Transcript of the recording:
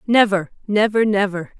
Never, never, never.